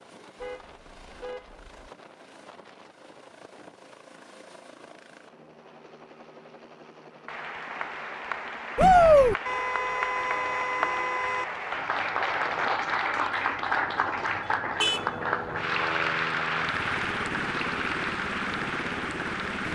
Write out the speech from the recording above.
(no speech)